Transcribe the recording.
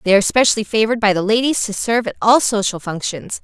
They are especially favored by the ladies to serve at all social functions.